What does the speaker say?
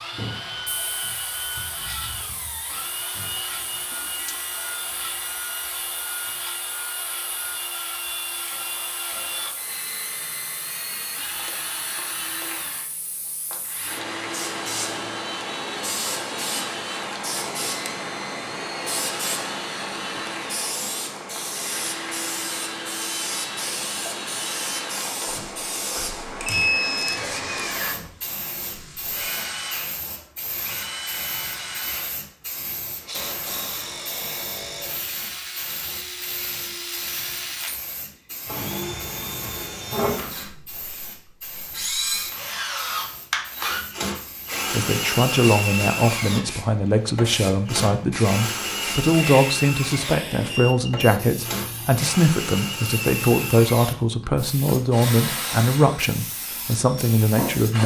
As they trudge along in their off-limits behind the legs of the show and beside the drum, but all dogs seem to suspect their frills and jackets and to sniff at them as if they thought those articles of personal adornment an eruption and something in the nature of